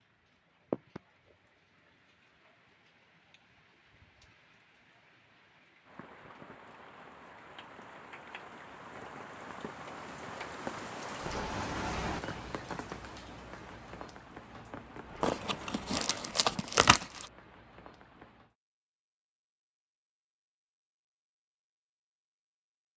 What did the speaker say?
(no speech)